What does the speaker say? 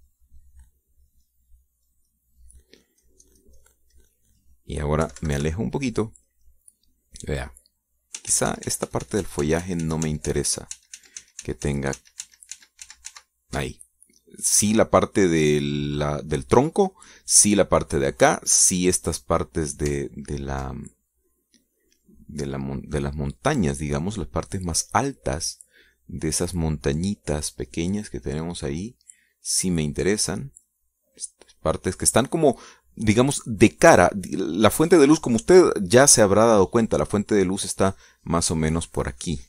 Y ahora me alejo un poquito. Vea, quizá esta parte del follaje no me interesa que tenga ahí. Sí la parte del tronco, sí la parte de acá, sí estas partes de las montañas, digamos, las partes más altas de esas montañitas pequeñas que tenemos ahí, sí me interesan. Estas partes que están como, digamos, de cara. La fuente de luz, como usted ya se habrá dado cuenta, la fuente de luz está más o menos por aquí.